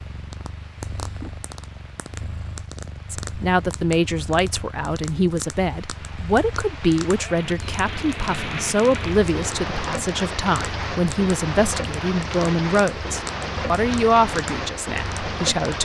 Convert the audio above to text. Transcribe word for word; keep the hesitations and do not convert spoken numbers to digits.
Now that the Major's lights were out and he was abed, what it could be which rendered Captain Puffin so oblivious to the passage of time when he was investigating Roman roads. "What are you offered me just now?" he shouted